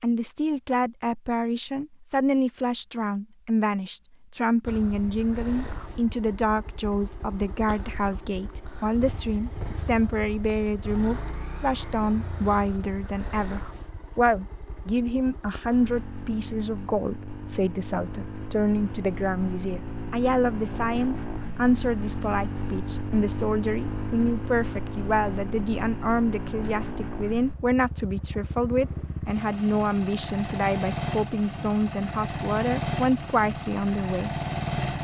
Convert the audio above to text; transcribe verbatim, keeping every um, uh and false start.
and the steel-clad apparition suddenly flashed round and vanished, trampling and jingling, into the dark jaws of the guard-house gate, while the stream, its temporary barrier removed, flashed on wilder than ever. "Well, give him a hundred pieces of gold," said the Sultan, turning to the Grand Vizier. A yell of defiance answered this polite speech, and the soldiery, who knew perfectly well that the unarmed ecclesiastic within were not to be trifled with, and had no ambition to die by coping stones and hot water, went quietly on their way.